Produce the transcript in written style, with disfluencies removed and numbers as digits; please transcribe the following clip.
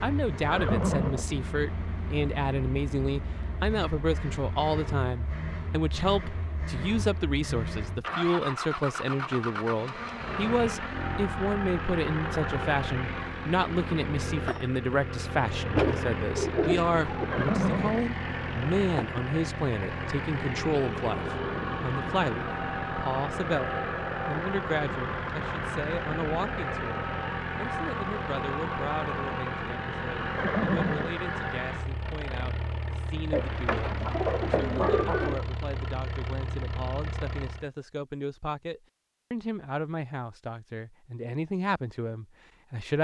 "I've no doubt of it," said Miss Seyffert, and added amazingly, "I'm out for birth control all the time," and which help to use up the resources, the fuel and surplus energy of the world. He was, if one may put it in such a fashion, not looking at Miss Seyffert in the directest fashion when he said this. "We are," what does he call him? "Man on his planet, taking control of life." On the flyleaf, Paul Sabella, an undergraduate, I should say, on a walking tour. Ursula and her brother were proud of their adventure episode, and when related to guests and point out the scene of the duel. "So we're looking for it," replied the doctor, glancing at Paul and stuffing a stethoscope into his pocket. "Turned him out of my house, doctor, and anything happened to him, should